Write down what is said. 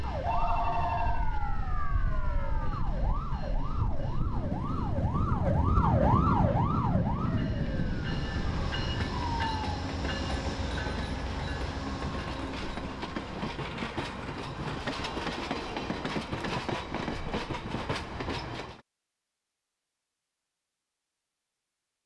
(no speech)